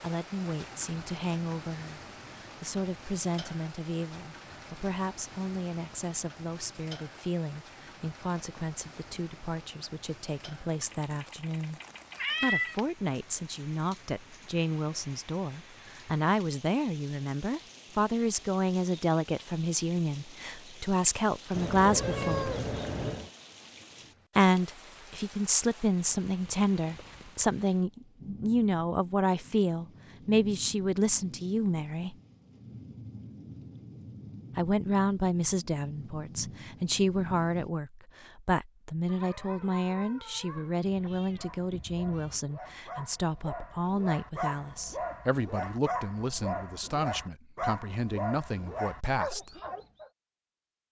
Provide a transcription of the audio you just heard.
A leaden weight seemed to hang over her, a sort of presentiment of evil, or perhaps only an excess of low-spirited feeling in consequence of the 2 departures which had taken place that afternoon. "Not a fortnight since you knocked at Jane Wilson's door, and I was there, you remember. Father is going as a delegate from his union, to ask help from the Glasgow folk. And if you can slip in something tender, something, you know, of what I feel, maybe she would listen to you, Mary." I went round by Mrs. Davenport's, and she were hard at work, but the minute I told my errand, she were ready and willing to go to Jane Wilson and stop up all night with Alice. Everybody looked and listened with astonishment, comprehending nothing of what passed.